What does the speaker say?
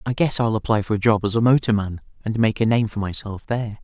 I guess I'll apply for a job as a motorman and make a name for myself there.